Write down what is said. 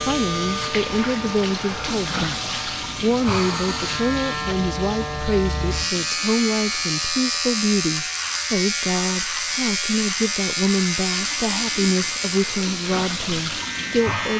Finally, they entered the village of Toldbach. Warmly, both the colonel and his wife praised it for its homelike and peaceful beauty. "Oh God, how can I give that woman back the happiness of which I have robbed her? Still,